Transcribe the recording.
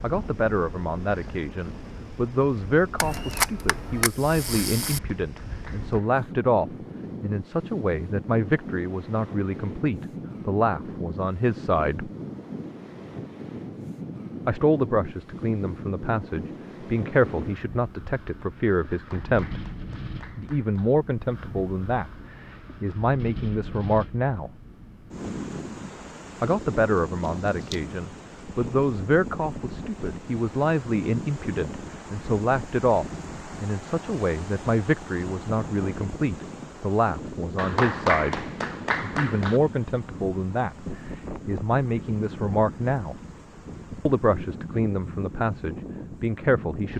I got the better of him on that occasion, but though Zverkov was stupid, he was lively and impudent, and so laughed it off, and in such a way that my victory was not really complete. The laugh was on his side. I stole the brushes to clean them from the passage, being careful he should not detect it for fear of his contempt. And even more contemptible than that is my making this remark now. I got the better of him on that occasion, but though Zverkov was stupid, he was lively and impudent, and so laughed it off, and in such a way that my victory was not really complete. The laugh was on his side. And even more contemptible than that is my making this remark now. I stole the brushes to clean them from the passage, being careful he should